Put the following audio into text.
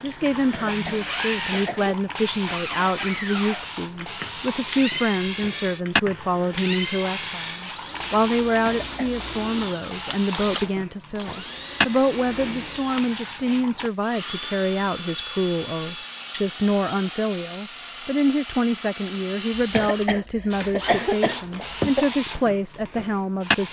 This gave him time to escape, and he fled in a fishing boat out into the Euxine with a few friends and servants who had followed him into exile. While they were out at sea a storm arose, and the boat began to fill. The boat weathered the storm, and Justinian survived to carry out his cruel oath, nor unfilial. But in his 22nd year he rebelled against his mother's dictation, and took his place at the helm of the